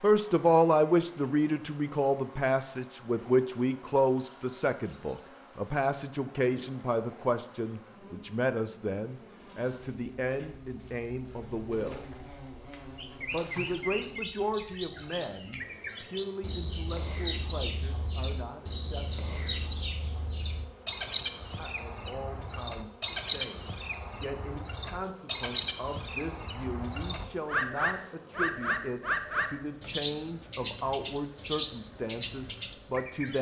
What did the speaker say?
First of all, I wish the reader to recall the passage with which we closed the second book, a passage occasioned by the question which met us then as to the end and aim of the will. But to the great majority of men, purely intellectual pleasures are not acceptable. At all times the same. Yet in consequence of this view, we shall not attribute it to the change of outward circumstances, but to that